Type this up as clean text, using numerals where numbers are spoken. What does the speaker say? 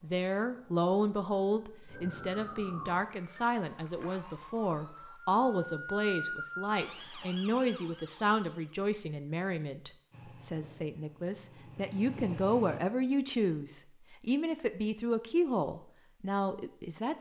There, lo and behold, instead of being dark and silent as it was before, all was ablaze with light and noisy with the sound of rejoicing and merriment. Says St. Nicholas that you can go wherever you choose, even if it be through a keyhole. Now, is that